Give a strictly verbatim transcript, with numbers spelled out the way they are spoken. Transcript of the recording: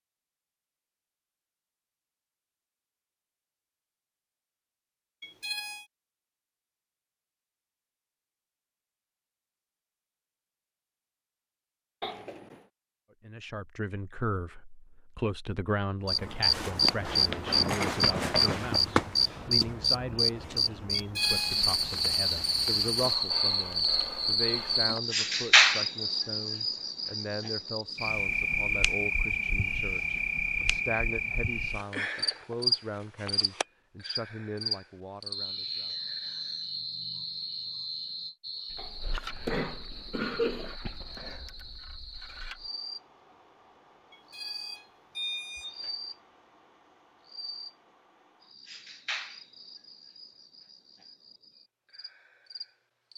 In a sharp-driven curve, close to the ground like a cat when scratching as she knows about it for a mouse, leaning sideways till his mane swept the tops of the heather. There was a rustle somewhere, the vague sound of a foot striking a stone, and then there fell silence upon that old Christian church, a stagnant, heavy silence which closed round Kennedy and shut him in like water round a drought.